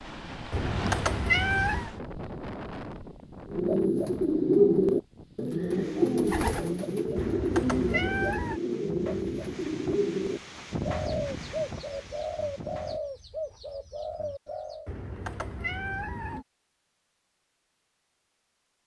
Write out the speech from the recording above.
(no speech)